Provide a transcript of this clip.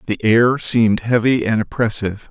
The air seemed heavy and oppressive.